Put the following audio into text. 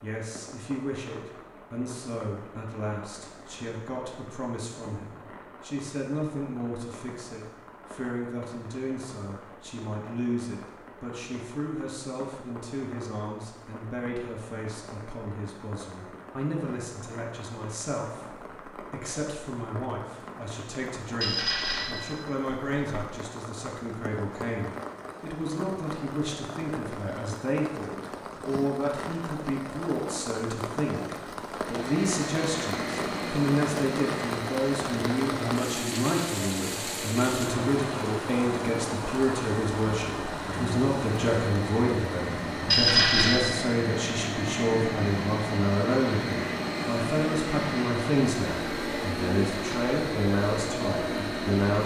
Yes, if you wish it. And so, at last, she had got a promise from him. She said nothing more to fix it, fearing that in doing so she might lose it, but she threw herself into his arms and buried her face upon his bosom. I never listen to lectures myself, except from my wife. I should take to drink. I should blow my brains out just as the second cradle came. It was not that he wished to think of her as they thought, or that he could be brought so to think. But these suggestions, coming as they did from those who knew how much he liked the woman, amounted to ridicule aimed against the purity of his worship. It was not that Jack avoided her, that it was necessary that she should be sure of having half an hour alone with him. My fellow is packing my things now, and there is a tray and an hour's time, an hour